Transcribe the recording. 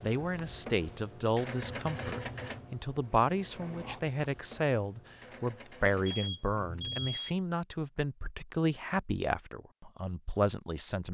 They were in a state of dull discomfort until the bodies from which they had exhaled were buried and burned, and they seemed not to have been particularly happy afterward. Unpleasantly sentimental.